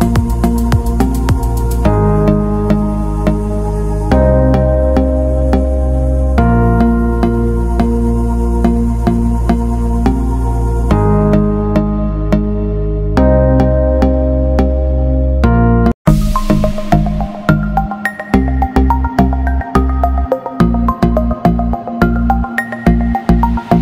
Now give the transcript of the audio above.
(no speech)